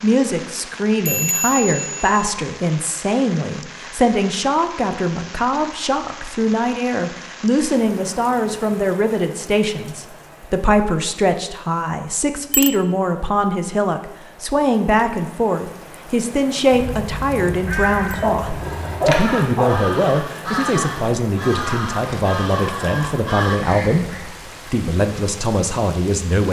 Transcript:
Music screaming higher, faster, insanely, sending shock after macabre shock through night air, loosening the stars from their riveted stations. The piper stretched high, 6 feet or more upon his hillock, swaying back and forth, his thin shape attired in brown cloth. To people who know her well, it is a surprisingly good tintype of our beloved friend for the family album. The relentless Thomas Hardy is nowhere